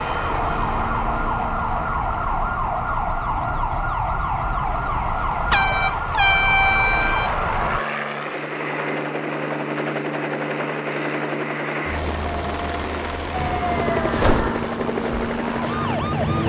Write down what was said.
(no speech)